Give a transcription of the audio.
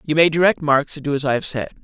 You may direct Marx to do as I have said.